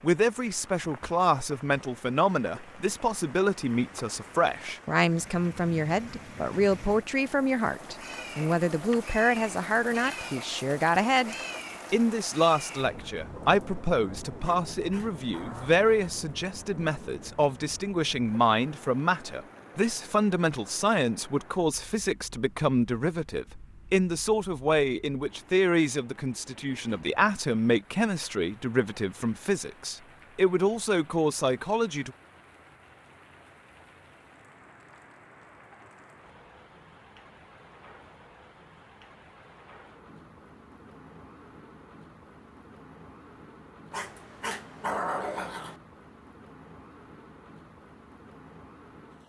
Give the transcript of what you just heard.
With every special class of mental phenomena, this possibility meets us afresh. Rhymes come from your head, but real poetry from your heart. And whether the blue parrot has a heart or not, he's sure got a head. In this last lecture, I propose to pass in review various suggested methods of distinguishing mind from matter. This fundamental science would cause physics to become derivative, in the sort of way in which theories of the constitution of the atom make chemistry derivative from physics. It would also cause psychology to